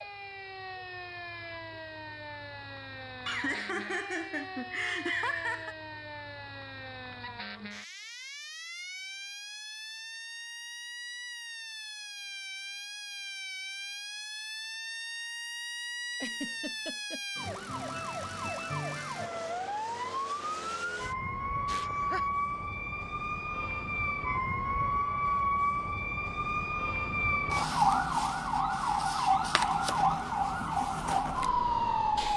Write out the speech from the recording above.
(no speech)